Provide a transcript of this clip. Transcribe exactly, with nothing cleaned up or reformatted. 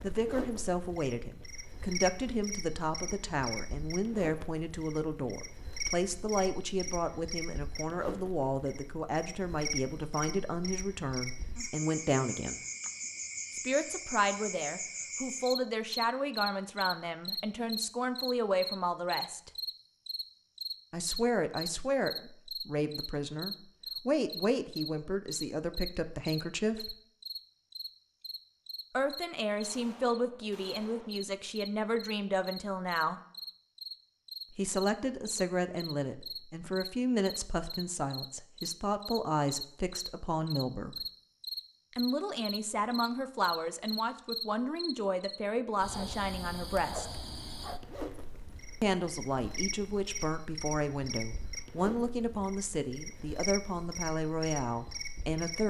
The vicar himself awaited him, conducted him to the top of the tower, and when there pointed to a little door, placed the light which he had brought with him in a corner of the wall that the coadjutor might be able to find it on his return, and went down again. Spirits of pride were there, who folded their shadowy garments round them, and turned scornfully away from all the rest. "I swear it, I swear it," raved the prisoner. "Wait, wait," he whimpered as the other picked up the handkerchief. Earth and air seemed filled with beauty and with music she had never dreamed of until now. He selected a cigarette and lit it, and for a few minutes puffed in silence, his thoughtful eyes fixed upon Milburgh. And little Annie sat among her flowers and watched with wondering joy the fairy blossom shining on her breast. Candles alight, each of which burnt before a window, one looking upon the city, the other upon the Palais Royal, and a third